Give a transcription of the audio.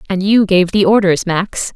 And you gave the orders, Max.